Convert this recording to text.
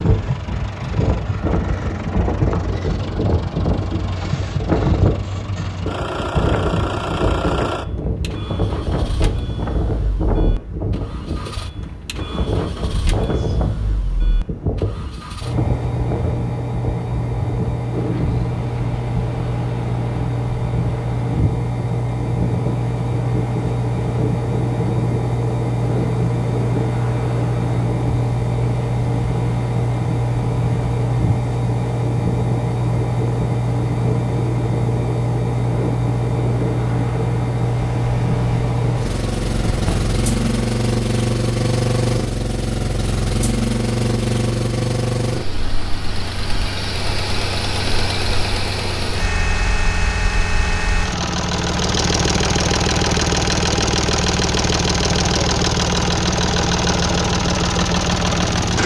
(no speech)